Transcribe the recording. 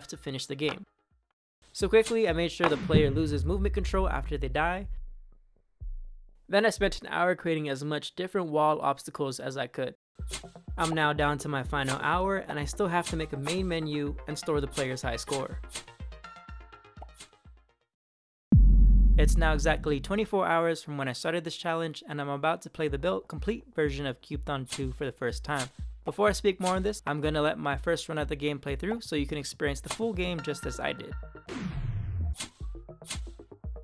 to finish the game. So quickly, I made sure the player loses movement control after they die. Then I spent an hour creating as much different wall obstacles as I could. I'm now down to my final hour, and I still have to make a main menu and store the player's high score. It's now exactly 24 hours from when I started this challenge, and I'm about to play the built complete version of Cubethon 2 for the first time. Before I speak more on this, I'm going to let my first run of the game play through so you can experience the full game just as I did.